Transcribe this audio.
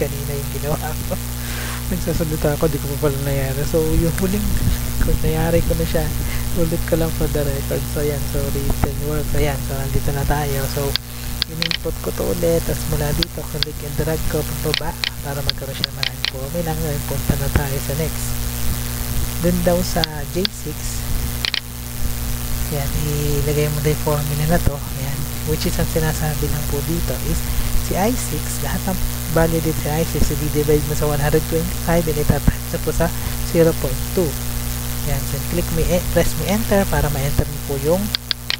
kanina yung ginawa ko. Nagsasalita ako, di ko pa pala nangyari. So yung huling nangyari ko na siya, ulit ko lang for the record. So ayan, so written work, ayan, so nandito na tayo. So in-input ko to ulit, tapos mula dito click and drag ko pababa para magkaroon siya ng info. May lang, punta na tayo sa next. Then daw sa J6, yan, ilagay mo na yung formula na to, yan, which is ang sinasabi lang po dito is si I6, lahat ng value dito si I6 i-divide mo sa 125 and itatype po sa 0.2. Yan, so click mo, press mo enter para ma-enter mo po yung